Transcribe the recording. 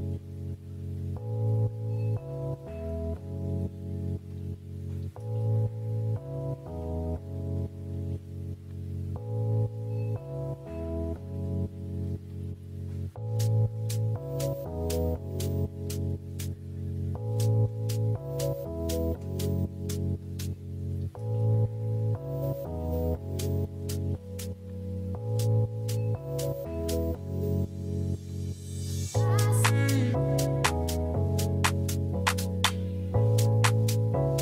(no speech)